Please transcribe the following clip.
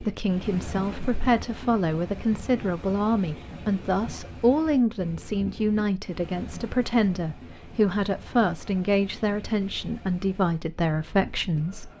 The king himself prepared to follow with a considerable army, and thus all England seemed united against a pretender who had at first engaged their attention and divided their affections.